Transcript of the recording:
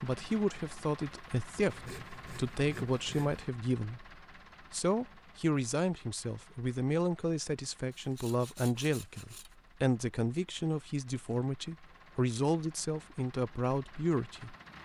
but he would have thought it a theft to take what she might have given. So he resigned himself with a melancholy satisfaction to love angelically, and the conviction of his deformity resolved itself into a proud purity